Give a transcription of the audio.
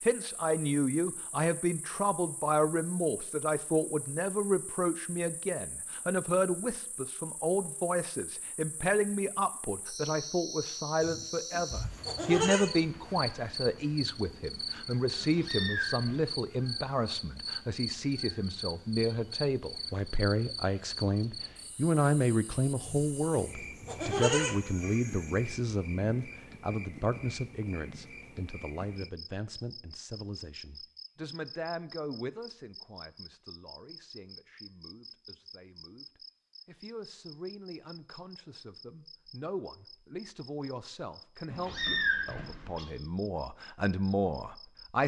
Since I knew you, I have been troubled by a remorse that I thought would never reproach me again, and have heard whispers from old voices impelling me upward that I thought were silent forever. He had never been quite at her ease with him, and received him with some little embarrassment as he seated himself near her table. "Why, Perry," I exclaimed, "you and I may reclaim a whole world. Together we can lead the races of men out of the darkness of ignorance into the light of advancement and civilization." "Does Madame go with us?" inquired Mr. Lorry, seeing that she moved as they moved. "If you are serenely unconscious of them, no one, least of all yourself, can help you." Upon him more and more. I